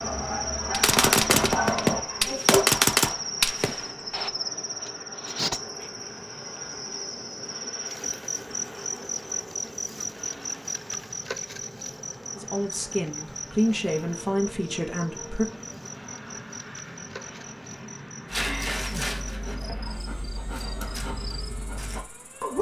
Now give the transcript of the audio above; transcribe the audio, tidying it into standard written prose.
Olive skin, clean shaven, fine featured, and